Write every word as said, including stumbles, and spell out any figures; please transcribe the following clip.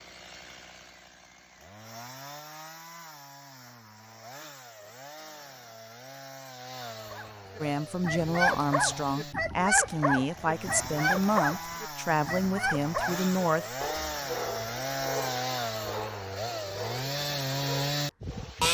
From General Armstrong, asking me if I could spend a month traveling with him through the North.